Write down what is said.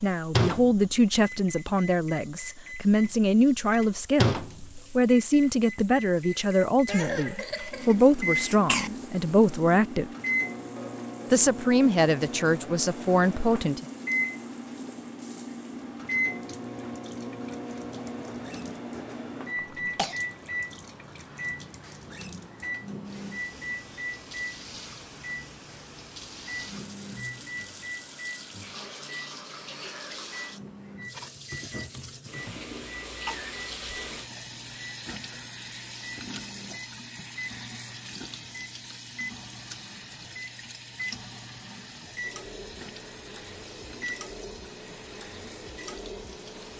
Now behold the two chieftains upon their legs, commencing a new trial of skill, where they seemed to get the better of each other alternately, for both were strong, and both were active. The supreme head of the church was a foreign potentate.